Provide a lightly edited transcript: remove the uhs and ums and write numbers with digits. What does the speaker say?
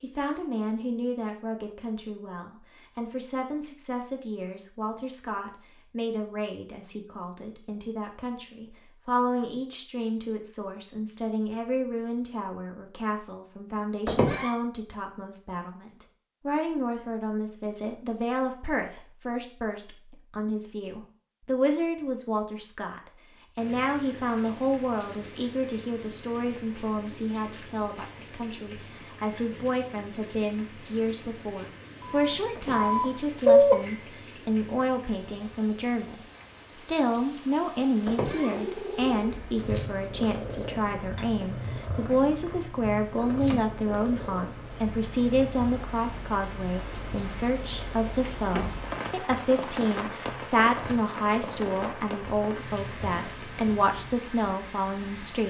He found a man who knew that rugged country well, and for 7 successive years Walter Scott made a "raid," as he called it, into that country, following each stream to its source, and studying every ruined tower or castle from foundation stone to topmost battlement. Riding northward on this visit, the Vale of Perth first burst on his view. The wizard was Walter Scott, and now he found the whole world as eager to hear the stories and poems he had to tell about his country as his boy friends had been years before. For a short time he took lessons in oil painting from a German. Still no enemy appeared, and, eager for a chance to try their aim, the boys of the square boldly left their own haunts and proceeded down the cross causeway in search of the foe. A 15 sat on a high stool at an old oak desk and watched the snow falling in the street.